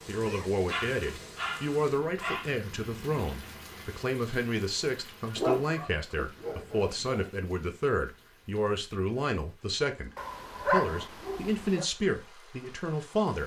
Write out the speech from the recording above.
The Earl of Warwick added, "You are the rightful heir to the throne. The claim of Henry VI comes through Lancaster, the fourth son of Edward III, yours through Lionel II. Pillars, the infinite spirit, the eternal Father,